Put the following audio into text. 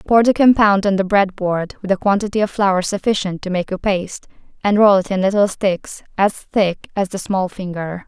Pour the compound on the breadboard with a quantity of flour sufficient to make a paste, and roll it in little sticks as thick as the small finger.